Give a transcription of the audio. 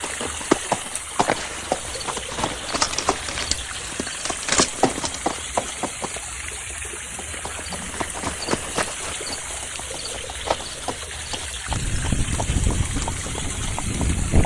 (no speech)